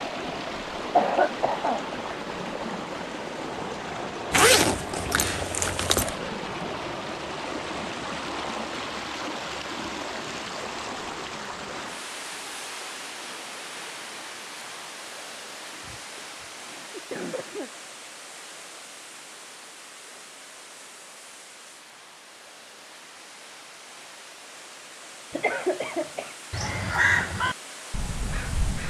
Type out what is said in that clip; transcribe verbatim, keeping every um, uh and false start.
(no speech)